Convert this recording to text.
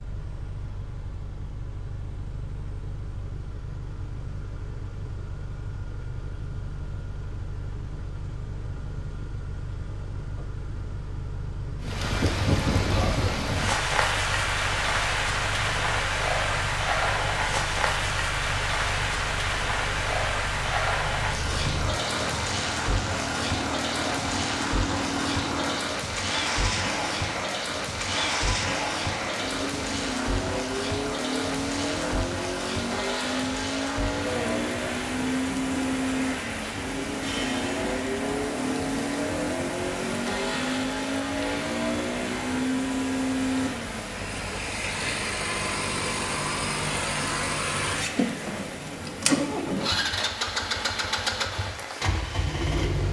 (no speech)